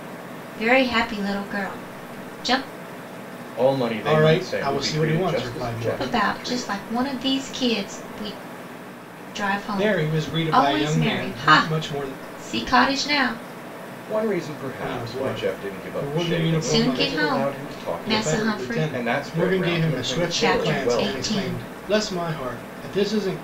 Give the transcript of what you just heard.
Very happy little girl. Jump. All money they might say. I will see what he wants. About just like one of these kids. We drive home. Mary was greeted by a young man. Ha! Much more than see cottage now. One reason perhaps why Jeff didn't give up the shade. Soon get home. Massa Humphrey. And that's Morgan gave him a swift glance and exclaimed, "Bless my heart, if this isn't